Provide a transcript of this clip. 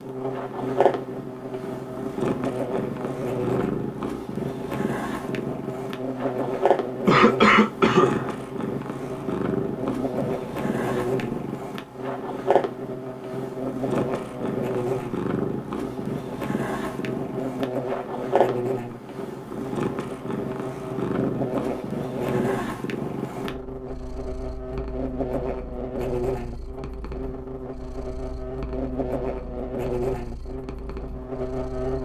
(no speech)